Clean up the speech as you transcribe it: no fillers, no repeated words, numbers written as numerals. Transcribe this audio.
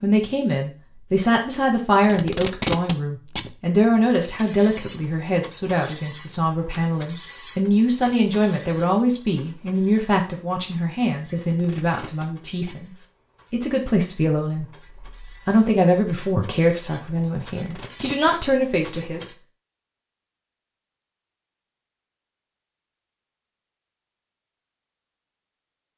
When they came in, they sat beside the fire in the oak drawing-room, and Darrow noticed how delicately her head stood out against the sombre panelling, and knew sunny enjoyment there would always be in the mere fact of watching her hands as they moved about among the tea things. It's a good place to be alone in. I don't think I've ever before cared to talk with anyone here. She did not turn her face to his.